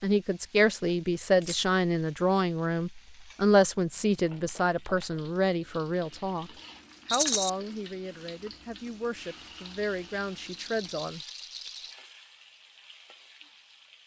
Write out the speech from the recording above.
and he could scarcely be said to shine in a drawing room, unless when seated beside a person ready for real talk. "How long," he reiterated, "have you worshipped the very ground she treads on?"